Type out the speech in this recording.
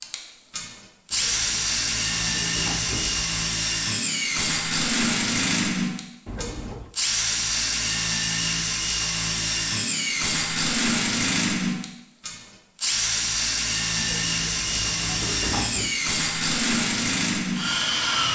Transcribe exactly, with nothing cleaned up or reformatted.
(no speech)